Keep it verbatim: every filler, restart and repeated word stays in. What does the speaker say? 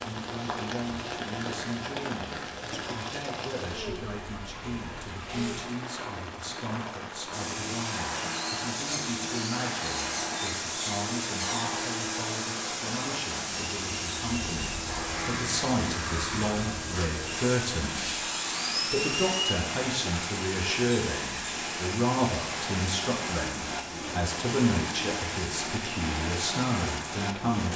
Uygulamadan sürülmesinde çıkacağı da şikayetin çıkıyor. The duties or discomforts of the blind. It is easy to imagine that the songs and heart-qualified explanation that will accompany at the sight of this long red curtain. But the doctor hastened to reassure them, or rather to instruct them, as to the nature of this peculiar snow that comes